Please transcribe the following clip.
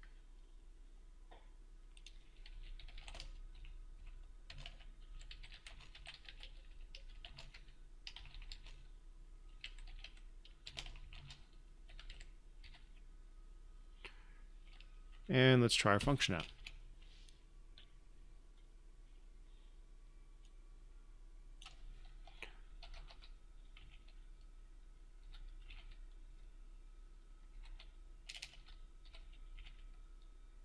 And let's try our function out.